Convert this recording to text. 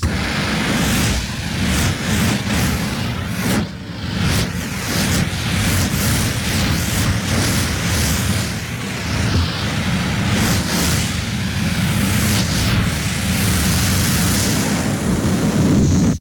(no speech)